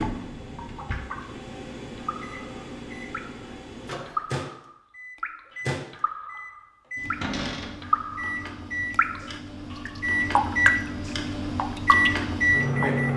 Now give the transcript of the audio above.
(no speech)